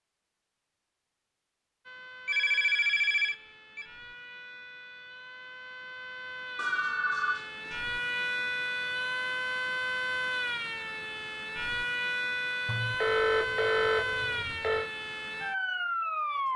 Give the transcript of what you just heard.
(no speech)